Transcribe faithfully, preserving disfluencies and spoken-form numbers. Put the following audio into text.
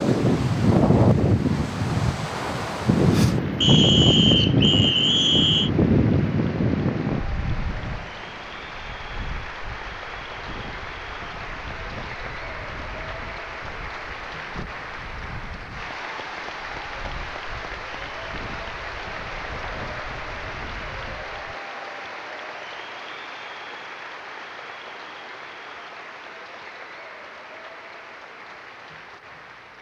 (no speech)